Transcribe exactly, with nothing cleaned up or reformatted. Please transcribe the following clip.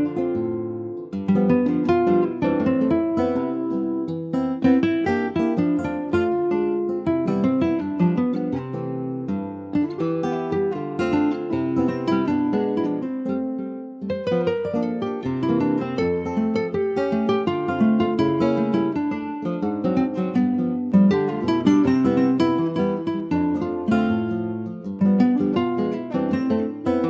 (no speech)